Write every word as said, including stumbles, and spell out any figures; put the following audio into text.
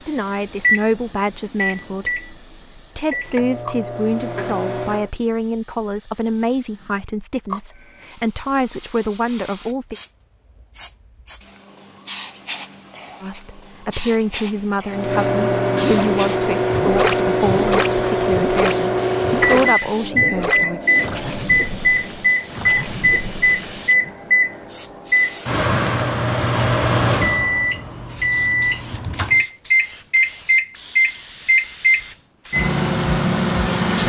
denied this noble badge of manhood. Ted soothed his wounded soul by appearing in collars of an amazing height and stiffness, and ties which were the wonder of all things, appearing to his mother and cousins, whom he was to escort to the hall on this particular occasion. He stored up all she heard for it.